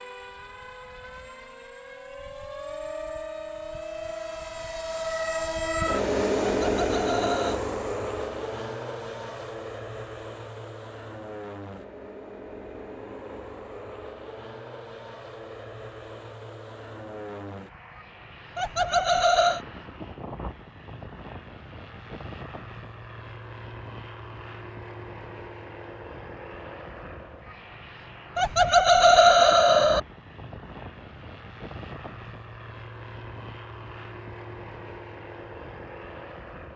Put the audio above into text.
(no speech)